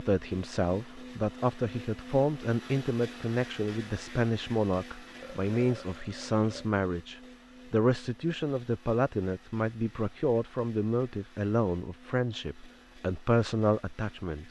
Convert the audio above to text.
flattered himself that after he had formed an intimate connection with the Spanish monarch by means of his son's marriage, the restitution of the Palatinate might be procured from the motive alone of friendship and personal attachment.